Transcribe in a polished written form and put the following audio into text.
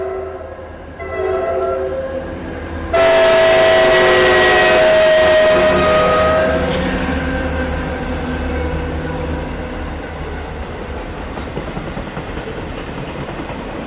(no speech)